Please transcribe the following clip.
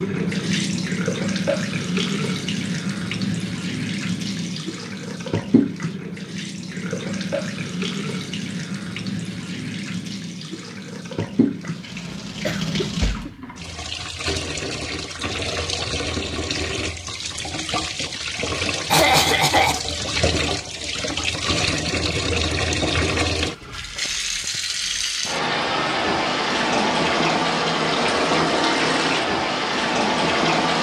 (no speech)